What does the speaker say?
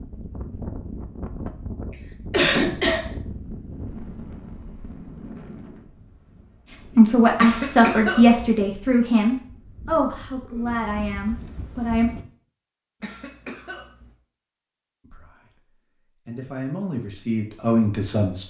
And for what I suffered yesterday through him. Oh, how glad I am. But I am pride. And if I am only received owing to some